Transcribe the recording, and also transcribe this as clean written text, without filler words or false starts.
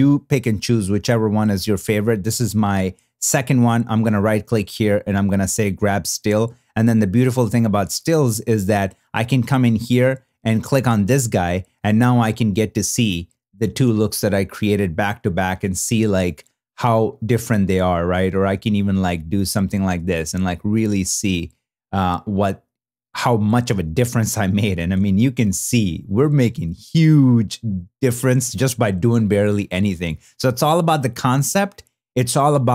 You pick and choose whichever one is your favorite. This is my second one. I'm going to right click here and I'm going to say grab still. And then the beautiful thing about stills is that I can come in here and click on this guy. And now I can get to see the two looks that I created back to back and see like how different they are, right? Or I can even like do something like this and like really see how much of a difference I made. And I mean, you can see we're making huge difference just by doing barely anything. So it's all about the concept. It's all about